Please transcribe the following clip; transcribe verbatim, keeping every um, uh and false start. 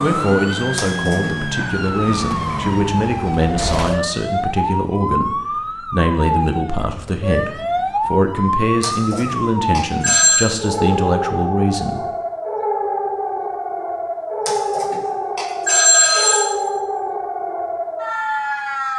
Wherefore it is also called the particular reason, to which medical men assign a certain particular organ, namely the middle part of the head, for it compares individual intentions, just as the intellectual reason.